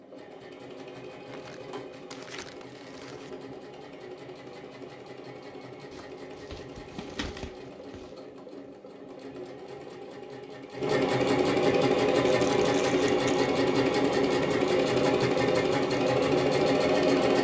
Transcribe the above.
(no speech)